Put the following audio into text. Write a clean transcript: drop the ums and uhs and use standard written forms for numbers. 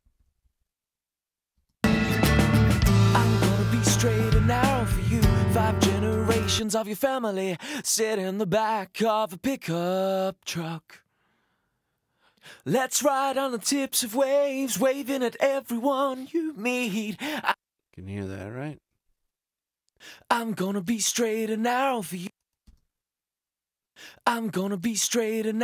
I'm gonna be straight and narrow for you. 5 generations of your family sit in the back of a pickup truck. Let's ride on the tips of waves, waving at everyone you meet. Can you hear that, right? I'm gonna be straight and narrow for you. I'm gonna be straight and narrow.